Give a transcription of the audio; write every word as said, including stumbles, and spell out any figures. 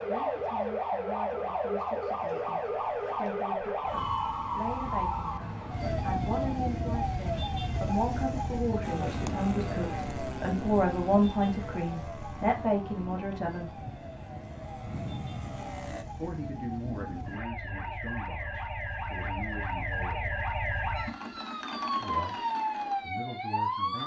Right time for water infrastructure development. Rain abating add one onion to ice and one cup of the water in which the tongue was cooked, and pour over one pint of cream. Let bake in a moderate oven. Or he could do more than glance at the strongbox or ignore the oil. Well, the middle drawers and